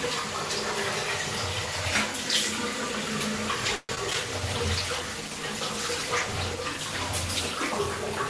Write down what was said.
(no speech)